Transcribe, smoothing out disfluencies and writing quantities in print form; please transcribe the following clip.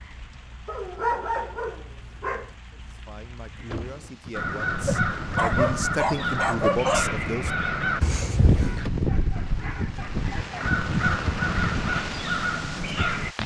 Satisfying my curiosity at once by really stepping into the box of those.